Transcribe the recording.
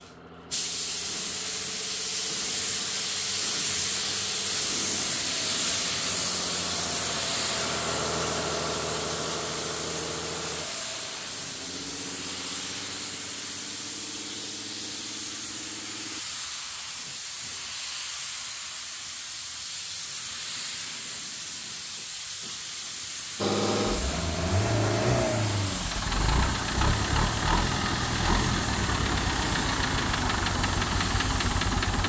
(no speech)